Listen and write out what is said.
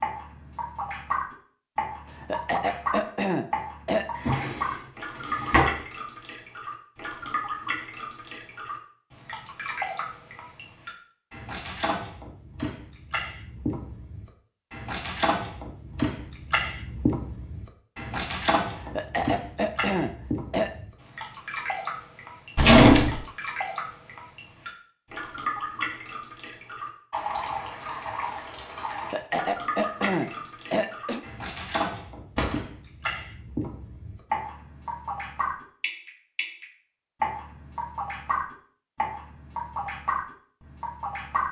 (no speech)